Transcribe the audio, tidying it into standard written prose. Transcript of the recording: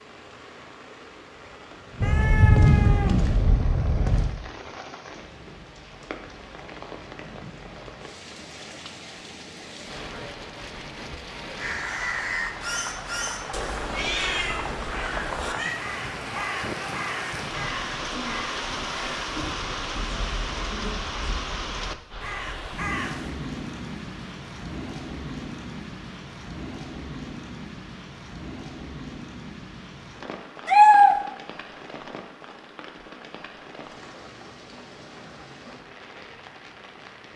(no speech)